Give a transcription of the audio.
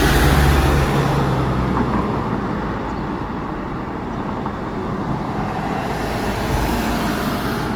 (no speech)